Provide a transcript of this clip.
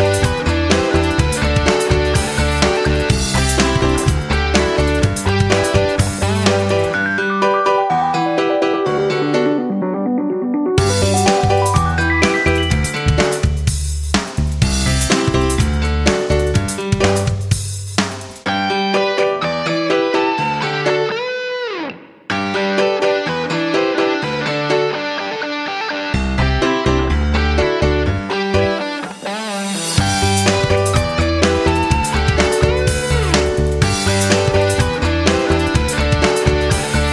(no speech)